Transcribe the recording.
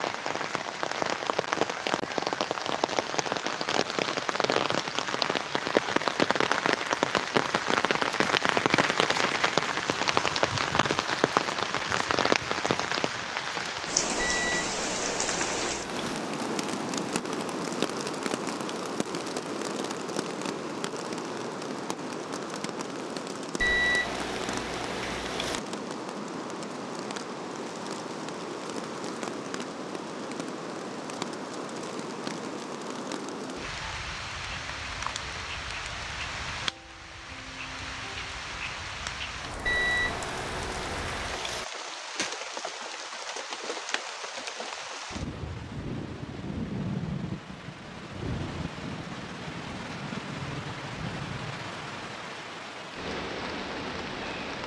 (no speech)